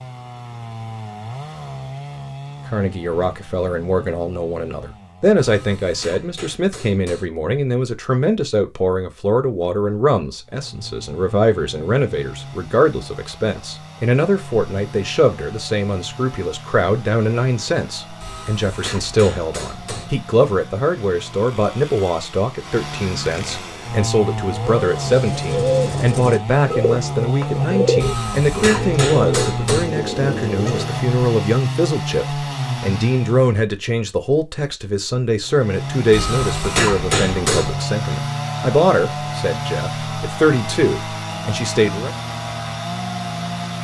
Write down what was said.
Carnegie or Rockefeller and Morgan all know one another. Then, as I think I said, Mr. Smith came in every morning and there was a tremendous outpouring of Florida water and rums, essences and revivers and renovators, regardless of expense. In another fortnight they shoved her, the same unscrupulous crowd, down to 9 cents. And Jefferson still held on. Pete Glover at the hardware store bought Nippewa stock at 13 cents and sold it to his brother at 17 and bought it back in less than a week at 19. And the queer thing was that the very next afternoon was the funeral of young Fizzlechip, and Dean Drone had to change the whole text of his Sunday sermon at 2 days' notice for fear of offending public sentiment. I bought her, said Jeff, at 32, and she stayed right.